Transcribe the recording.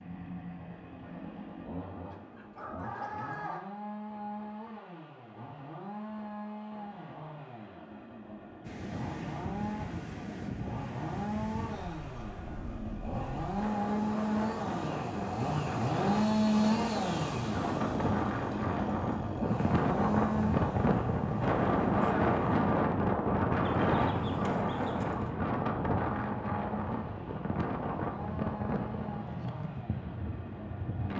(no speech)